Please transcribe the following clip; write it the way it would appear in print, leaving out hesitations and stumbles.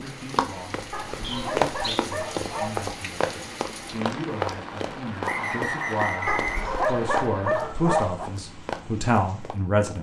Post office, hotel, and residence.